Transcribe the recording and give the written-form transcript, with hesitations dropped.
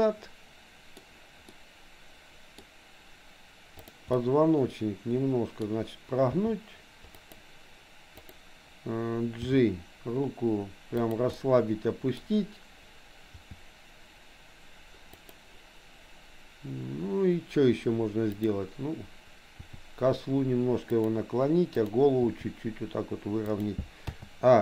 Позвоночник немножко, значит, прогнуть. G. Руку прям расслабить, опустить. Ну и что еще можно сделать? Ну, кослу немножко его наклонить, а голову чуть-чуть вот так вот выровнять.